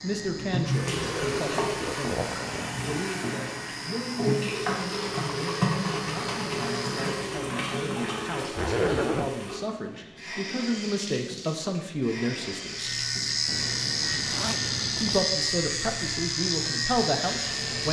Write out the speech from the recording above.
Mr. Kancher, suffrage because of the mistakes of some few of their sisters. Keep up the sort of practices we will compel the House